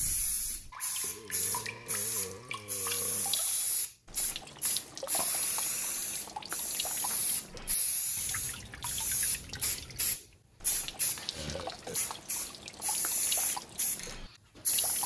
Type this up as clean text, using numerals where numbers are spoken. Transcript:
(no speech)